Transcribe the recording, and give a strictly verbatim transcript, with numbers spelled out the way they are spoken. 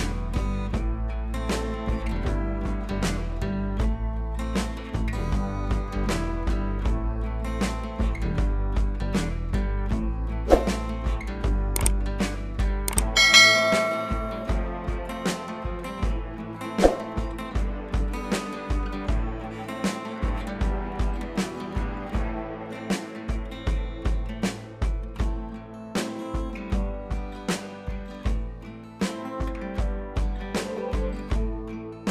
(no speech)